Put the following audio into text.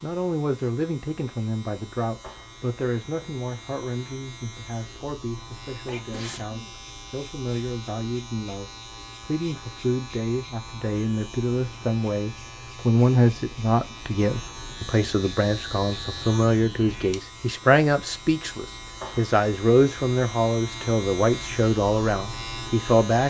Not only was their living taken from them by the drought, but there is nothing more heart-wrenching than to have poor beasts, especially dairy cows, so familiar, valued, and loved, pleading for food day after day in their pitiless dumb way, when one has it not to give. In place of the branched column so familiar to his gaze, he sprang up speechless. His eyes rose from their hollows till the whites showed all around. He fell back